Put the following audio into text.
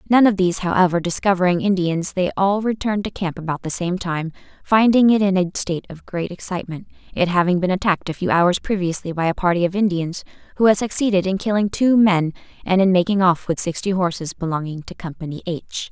None of these, however, discovering Indians, they all returned to camp about the same time, finding it in a state of great excitement, it having been attacked a few hours previously by a party of Indians, who had succeeded in killing 2 men and in making off with 60 horses belonging to Company H.